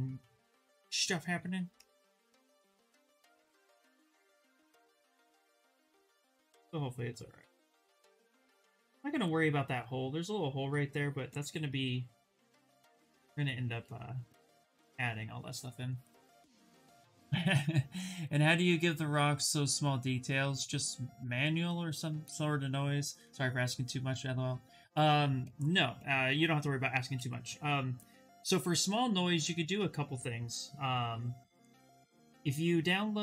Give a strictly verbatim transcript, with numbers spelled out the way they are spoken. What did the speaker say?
stuff happening. So hopefully it's alright. I'm not going to worry about that hole. There's a little hole right there, but that's going to be... We're going to end up uh, adding all that stuff in. And how do you give the rocks so small details? Just manual or some sort of noise? Sorry for asking too much, lol. Um, no, uh, you don't have to worry about asking too much. Um, so for small noise, you could do a couple things. Um, if you download